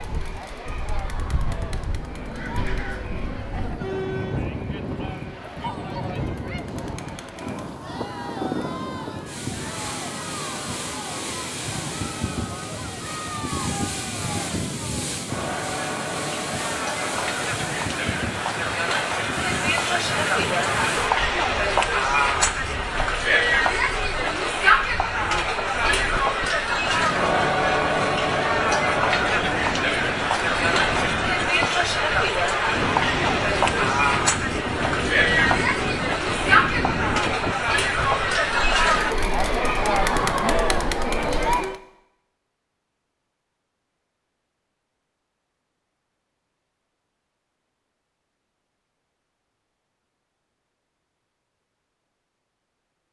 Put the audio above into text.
(no speech)